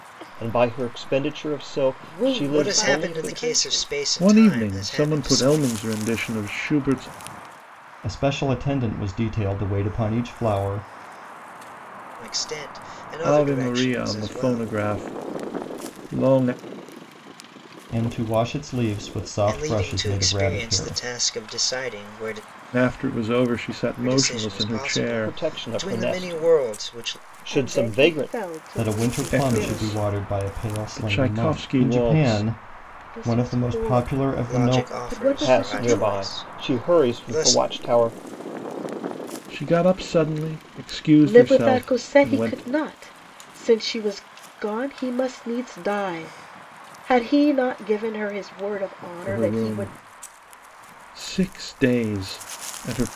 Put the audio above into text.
and by her expenditure of silk, she lived. What has happened in the case of space and time? One evening, someone put Elming's rendition of Schubert's. A special attendant was detailed to wait upon each flower. Extent and Ave Maria on the phonograph. Long. And to wash its leaves with soft brushes made of rabbit hair. The task of deciding where to. After it was over, she sat motionless in her chair. Protection of her nest. Many worlds which should some vagrant that a winter plum should be watered by a pale slender monk. In Japan, one of the most popular of the nobles passed nearby. She hurries from her watchtower. She got up suddenly, excused herself, Nebuchadnezzar said he could not. Since she was gone, he must needs die. Had he not given her his word of honor that he would... 6 days at her